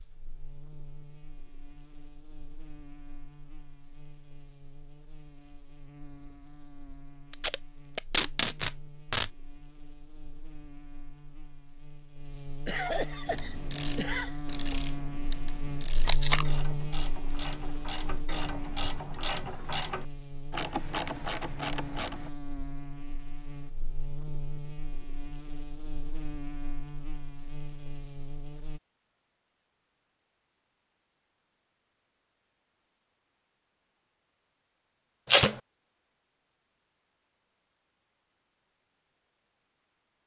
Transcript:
(no speech)